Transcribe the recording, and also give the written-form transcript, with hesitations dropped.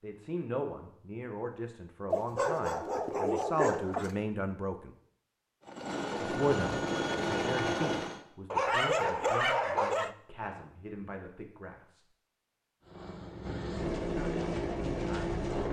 They had seen no one, near or distant, for a long time, and the solitude remained unbroken. Before them, at their feet, was the brink of a dark chasm hidden by the thick grass.